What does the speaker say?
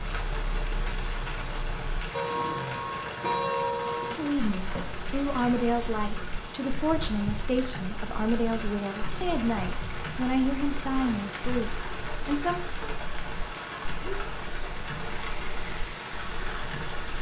Sweden, through Armadale's light, to the fortune and the station of Armadale's widow, play at night, when I hear him sighing in his sleep, and some